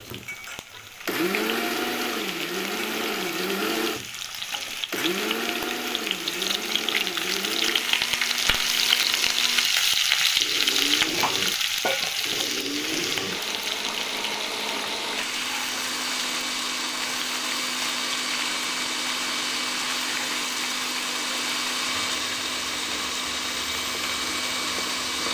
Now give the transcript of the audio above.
(no speech)